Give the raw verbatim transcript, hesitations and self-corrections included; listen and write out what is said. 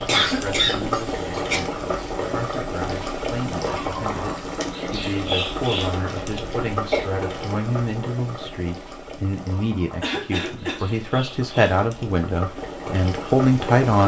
expressing history and culture, Arthur Burnett plainly apprehended to be the forerunner of his putting his threat of throwing him into the street in immediate execution, for he thrust his head out of the window, and, holding tight on